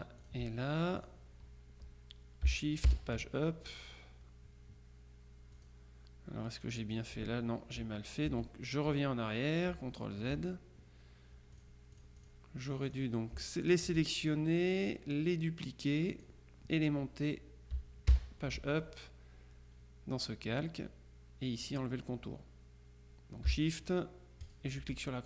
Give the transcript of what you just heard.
et là. Shift, page up. Alors est-ce que j'ai bien fait là? Non, j'ai mal fait. Donc je reviens en arrière, CTRL Z. J'aurais dû donc les sélectionner, les dupliquer et les monter page up dans ce calque. Et ici enlever le contour. Donc Shift et je clique sur la